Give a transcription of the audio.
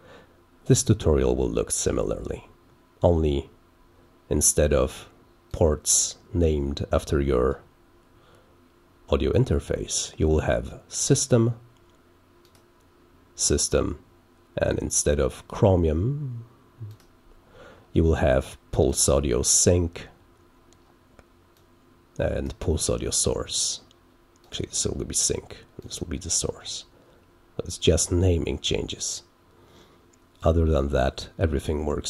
This tutorial will look similarly, only instead of ports named after your audio interface, you will have system, and instead of Chromium, you will have Pulse Audio Sync and Pulse Audio Source. Actually, this will be sync, this will be the source. So it's just naming changes. Other than that, everything works